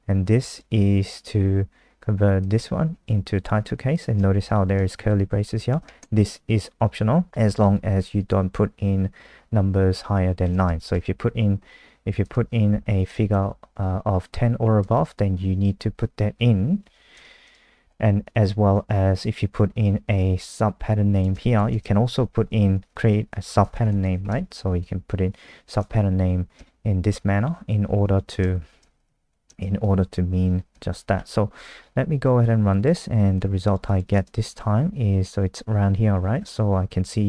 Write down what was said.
And this is to convert this one into title case, and notice how there is curly braces here. This is optional as long as you don't put in numbers higher than 9. So if you put in a figure of 10 or above, then you need to put that in. And as well as if you put in a sub pattern name here, you can also create a sub pattern name, right? So you can put in sub pattern name in this manner in order to mean just that. So let me go ahead and run this, and the result I get this time is, so it's around here, right? So I can see